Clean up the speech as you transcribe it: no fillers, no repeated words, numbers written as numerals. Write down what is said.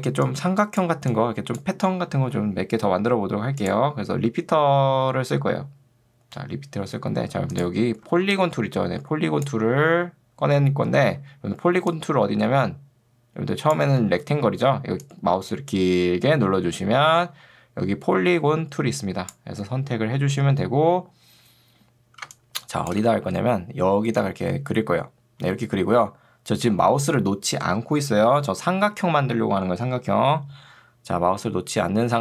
이렇게 좀 삼각형 같은 거, 이렇게 좀 패턴 같은 거 좀 몇 개 더 만들어 보도록 할게요. 그래서 리피터를 쓸 거예요. 자, 리피터를 쓸 건데, 자, 여러분들 여기 폴리곤 툴 있죠? 네, 폴리곤 툴을 꺼낼 건데, 폴리곤 툴 어디냐면, 여러분들 처음에는 렉탱글이죠? 여기 마우스를 길게 눌러주시면 여기 폴리곤 툴이 있습니다. 그래서 선택을 해주시면 되고, 자, 어디다 할 거냐면 여기다가 이렇게 그릴 거예요. 네, 이렇게 그리고요. 저 지금 마우스를 놓지 않고 있어요. 저 삼각형 만들려고 하는 거예요. 삼각형. 자, 마우스를 놓지 않는